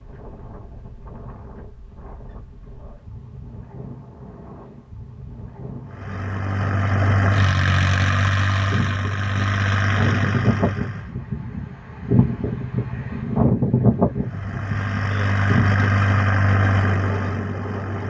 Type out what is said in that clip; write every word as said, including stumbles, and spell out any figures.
Yeah.